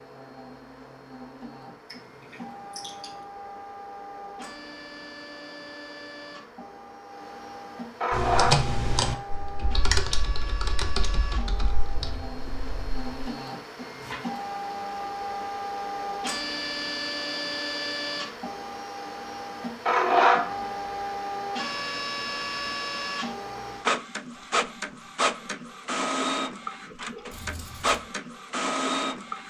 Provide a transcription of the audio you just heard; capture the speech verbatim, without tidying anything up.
(no speech)